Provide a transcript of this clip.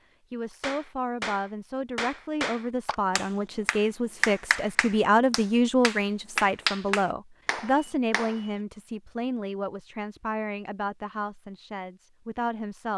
He was so far above and so directly over the spot on which his gaze was fixed as to be out of the usual range of sight from below, thus enabling him to see plainly what was transpiring about the house and sheds, without himself